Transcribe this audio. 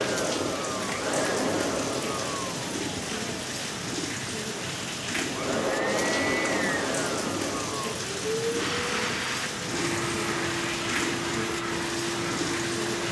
(no speech)